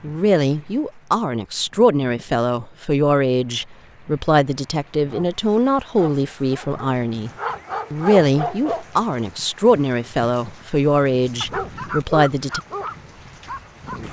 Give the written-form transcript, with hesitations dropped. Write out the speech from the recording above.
"Really, you are an extraordinary fellow, for your age," replied the detective in a tone not wholly free from irony. "Really, you are an extraordinary fellow, for your age," replied the detective.